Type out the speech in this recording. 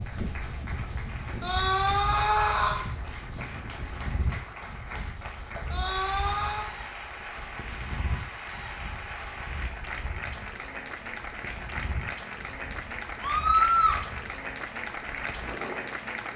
(no speech)